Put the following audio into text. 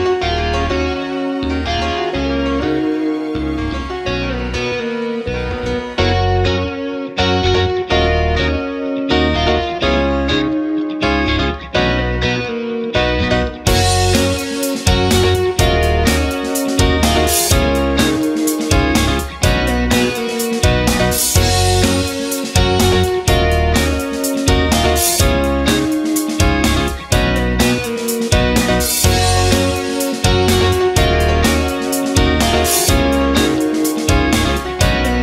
(no speech)